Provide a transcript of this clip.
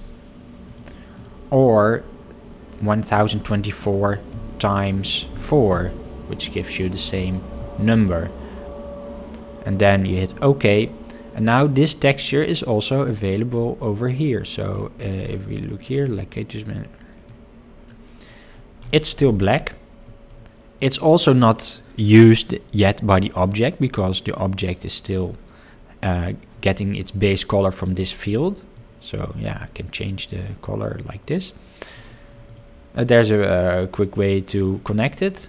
or 1024 times 4, which gives you the same number. And then you hit OK. And now this texture is also available over here. So if we look here, like it's still black. It's also not used yet by the object because the object is still getting its base color from this field. So yeah, I can change the color like this. There's a quick way to connect it.